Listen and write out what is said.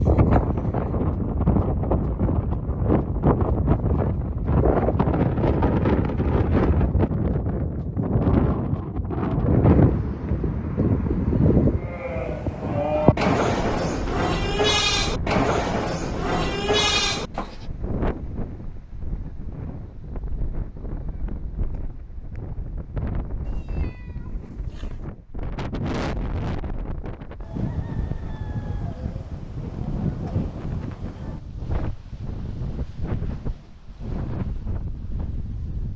(no speech)